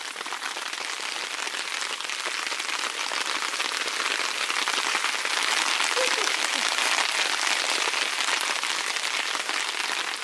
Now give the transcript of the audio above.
(no speech)